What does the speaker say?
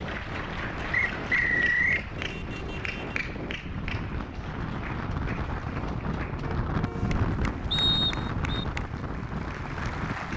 (no speech)